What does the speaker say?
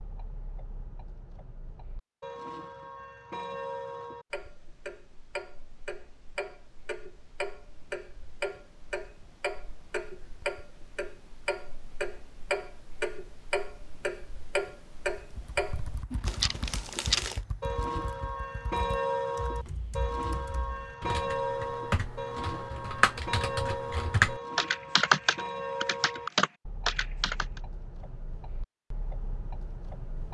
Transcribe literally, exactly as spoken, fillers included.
(no speech)